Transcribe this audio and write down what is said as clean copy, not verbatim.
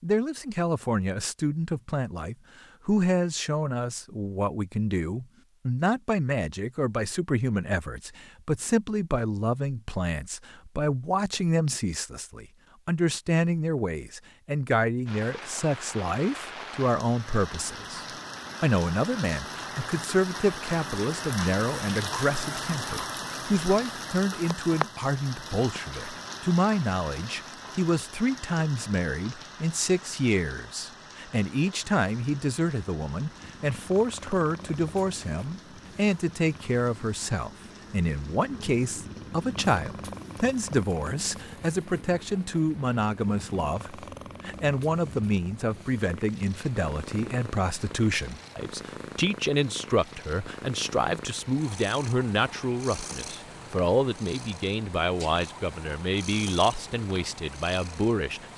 There lives in California a student of plant life who has shown us what we can do, not by magic or by superhuman efforts, but simply by loving plants, by watching them ceaselessly, understanding their ways, and guiding their sex life to our own purposes. I know another man, a conservative capitalist of narrow and aggressive temper, whose wife turned into an ardent Bolshevik. To my knowledge, he was 3 times married in 6 years, and each time he deserted the woman and forced her to divorce him and to take care of herself, and in one case of a child. Hence divorce as a protection to monogamous love and one of the means of preventing infidelity and prostitution. Teach and instruct her, and strive to smooth down her natural roughness. For all that may be gained by a wise governor may be lost and wasted by a boorish,